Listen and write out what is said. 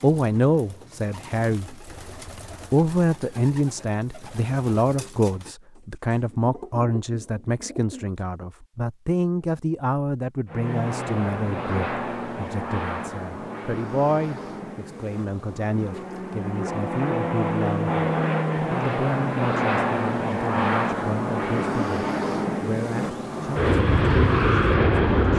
"Oh, I know," said Harry. "Over at the Indian stand, they have a lot of gourds, the kind of mock oranges that Mexicans drink out of." "But think of the hour that would bring us to Meadowbrook," objected Aunt Sarah. "Pretty boy," exclaimed Uncle Daniel, giving his nephew a good long hug. The brown mattress fell until the match burned up his finger, whereat